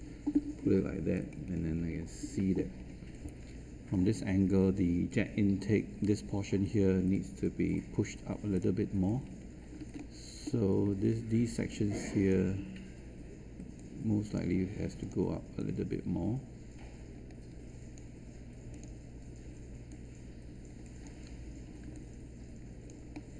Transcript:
put it like that, and then I can see that from this angle the jet intake, this portion here needs to be pushed up a little bit more. So these sections here most likely has to go up a little bit more.